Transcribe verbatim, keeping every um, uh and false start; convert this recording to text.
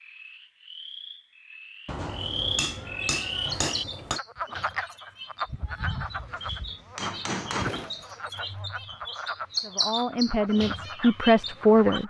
Of all impediments, he pressed forward.